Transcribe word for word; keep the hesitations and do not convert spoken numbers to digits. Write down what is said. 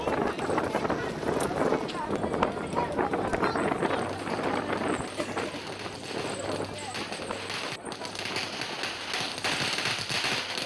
(no speech)